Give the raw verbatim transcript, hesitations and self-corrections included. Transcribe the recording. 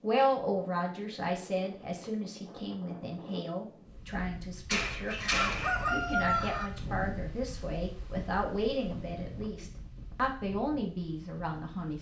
"Well, Old Rogers," I said, as soon as he came within hail, trying to speak cheerfully, "you cannot get much farther this way without wading a bit at least. Not the only bees around the honey